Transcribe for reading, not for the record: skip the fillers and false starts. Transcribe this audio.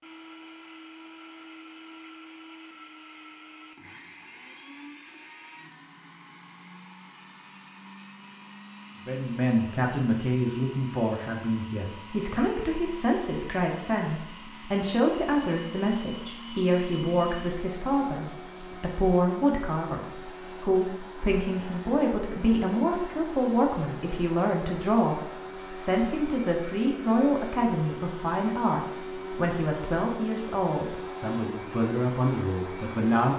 The very men Captain Mackay is looking for have been here." "He's coming to his senses," cried Sam, and showed the others the message. Here he worked with his father, a poor wood carver, who, thinking his boy would be a more skillful workman if he learned to draw, sent him to the Free Royal Academy of Fine Arts when he was 12 years old. Some way further up on the road, but for now